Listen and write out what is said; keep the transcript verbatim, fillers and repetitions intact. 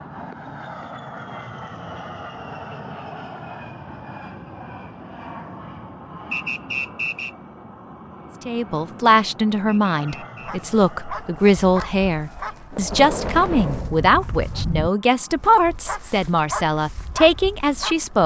Table flashed into her mind, its look, the grizzled hair. "Is just coming, without which no guest departs," said Marcella, taking, as she spoke,